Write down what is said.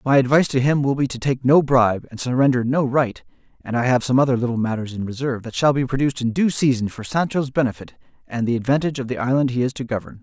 My advice to him will be to take no bribe and surrender no right, and I have some other little matters in reserve that shall be produced in due season for Sancho's benefit and the advantage of the island he is to govern.